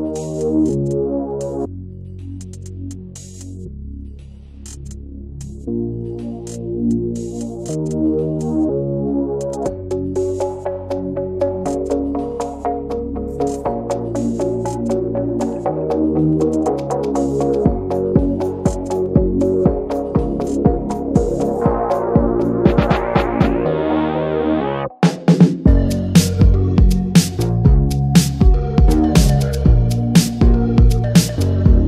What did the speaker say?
(no speech)